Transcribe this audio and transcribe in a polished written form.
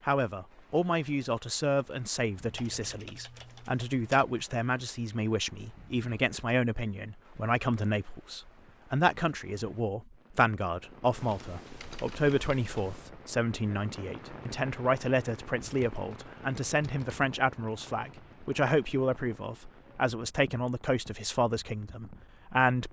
However, all my views are to serve and save the two Sicilies, and to do that which their majesties may wish me, even against my own opinion, when I come to Naples. And that country is at war. Vanguard, off Malta, October 24th, 1798. Intend to write a letter to Prince Leopold, and to send him the French Admiral's flag, which I hope you will approve of, as it was taken on the coast of his father's kingdom, and